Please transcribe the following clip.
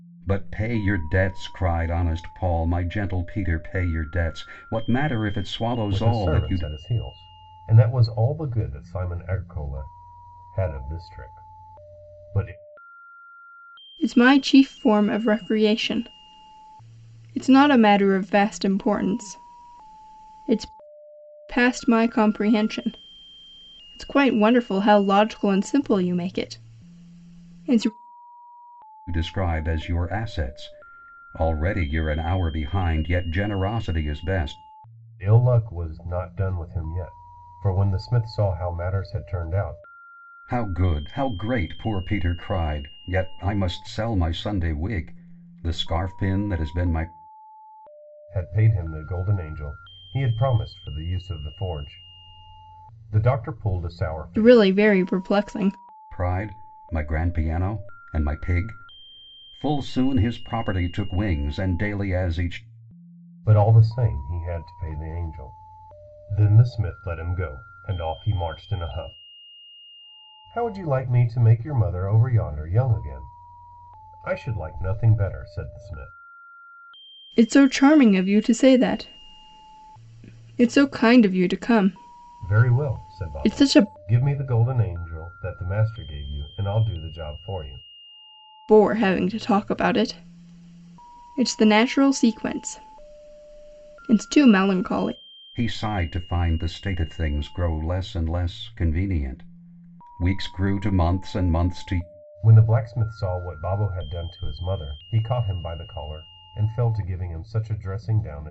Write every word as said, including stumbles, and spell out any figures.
"But pay your debts!" cried honest Paul. "My gentle Peter, pay your debts! What matter if it swallows With all that you d-" at his heels. And that was all the good that Simon Agricola had of this trick. But it It's my chief form of recreation. It's not a matter of vast importance. It's past my comprehension. It's quite wonderful how logical and simple you make it. It's describe as your assets. Already you're an hour behind, yet generosity is best. Ill luck was not done with him yet, for when the smith saw how matters had turned out, "How good, how great!" poor Peter cried. "Yet I must sell my Sunday wig. The scarf pin that has been my..." had paid him the golden angel he had promised for the use of the forge. The doctor pulled a sour face. Really very perplexing. Pride, my grand piano, and my pig. Full soon his property took wings, and daily as each... But all the same he had to pay the angel. Then the smith let him go, and off he marched in a huff. "How would you like me to make your mother over yonder young again?" "I should like nothing better," said the smith. "It's so charming of you to say that. It's so kind of you to come." "Very well," said Bob. "It's such a... Give me the golden angel that the master gave you, and I'll do the job for you." Bore having to talk about it. It's the natural sequence. It's too melancholy. He sighed to find the state of things grow less and less convenient. Weeks grew to months, and months to... When the blacksmith saw what Babo had done to his mother, he caught him by the collar, and fell to giving him such a dressing down